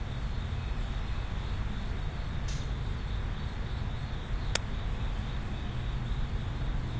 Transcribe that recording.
(no speech)